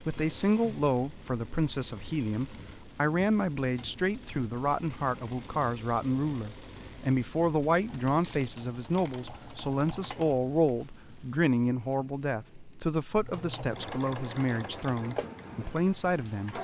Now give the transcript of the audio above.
With a single low for the Princess of Helium, I ran my blade straight through the rotten heart of Ukar's rotten ruler, and before the white, drawn faces of his nobles, Solensis Ol rolled, grinning in horrible death, to the foot of the steps below his marriage throne. In plain sight of them,